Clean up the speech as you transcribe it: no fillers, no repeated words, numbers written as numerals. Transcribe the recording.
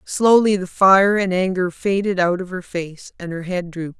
Slowly the fire and anger faded out of her face, and her head drooped.